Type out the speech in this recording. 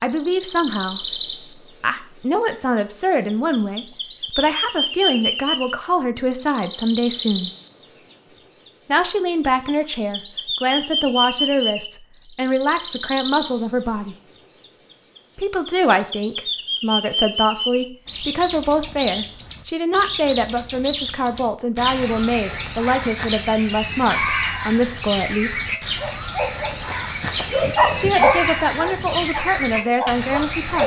I believe somehow. I know it sounds absurd in one way, but I have a feeling that God will call her to his side someday soon." Now she leaned back in her chair, glanced at the watch at her wrist, and relaxed the cramped muscles of her body. "People do, I think," Margaret said thoughtfully, "because we're both fair." She did not say that but for Mrs. Carr-Bolt's invaluable maid the likeness would have been less marked, on this score at least. She had to give up that wonderful old apartment of theirs on Gramercy Park